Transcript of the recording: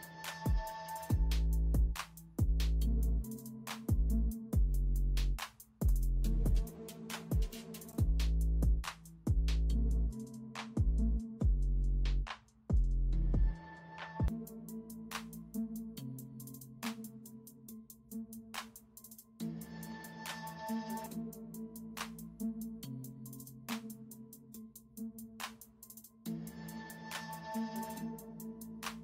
(no speech)